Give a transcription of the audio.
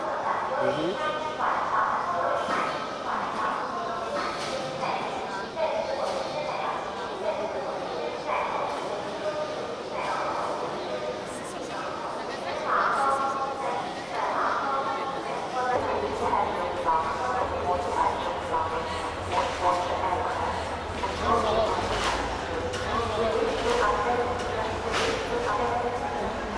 (no speech)